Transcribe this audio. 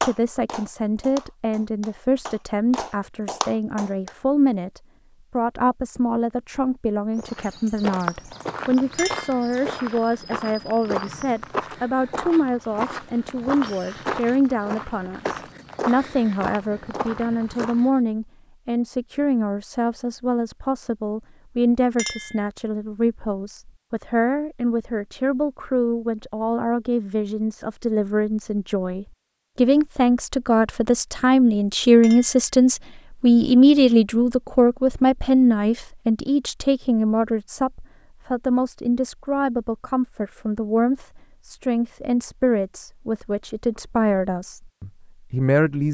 To this I consented, and in the first attempt, after staying under a full minute, brought up a small leather trunk belonging to Captain Bernard. When we first saw her, she was, as I have already said, about 2 miles off and to windward, bearing down upon us. Nothing, however, could be done until the morning, and securing ourselves as well as possible, we endeavoured to snatch a little repose. With her, and with her terrible crew, went all our gay visions of deliverance and joy. Giving thanks to God for this timely and cheering assistance, we immediately drew the cork with my penknife, and each taking a moderate sup, felt the most indescribable comfort from the warmth, strength, and spirits with which it inspired us. He married